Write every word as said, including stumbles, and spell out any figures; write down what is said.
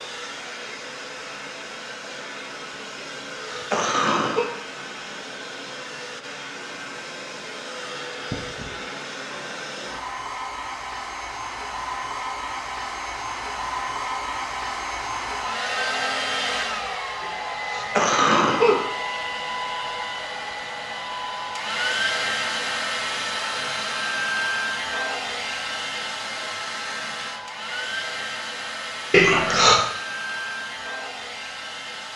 (no speech)